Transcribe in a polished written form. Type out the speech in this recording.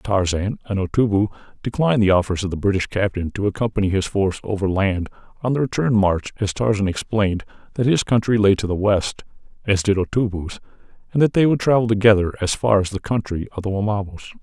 Tarzan and Otubu declined the offers of the British captain to accompany his force overland on the return march, as Tarzan explained that his country lay to the west, as did Otubu's, and that they would travel together as far as the country of the Wamabos.